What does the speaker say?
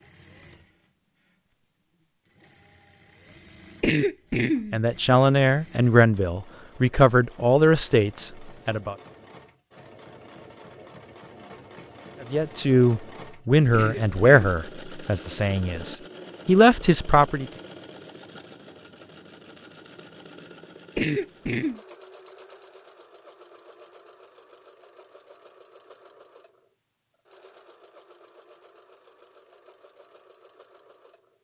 and that Challoner and Grenville recovered all their estates at about... have yet to win her and wear her, as the saying is. He left his property...